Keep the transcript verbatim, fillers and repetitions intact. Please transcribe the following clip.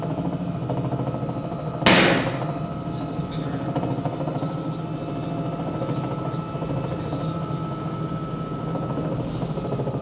(no speech)